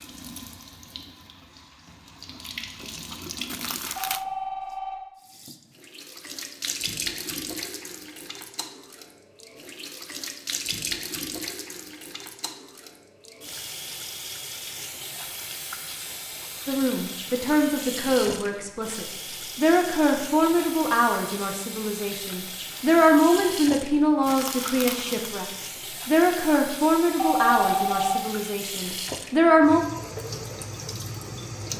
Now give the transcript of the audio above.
Saloon, the terms of the code were explicit. There occur formidable hours in our civilization. There are moments when the penal laws decree us shipwreck. There occur formidable hours in our civilization. There are moments...